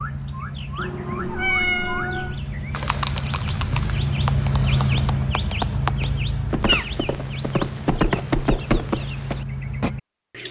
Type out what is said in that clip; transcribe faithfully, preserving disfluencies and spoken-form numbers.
(no speech)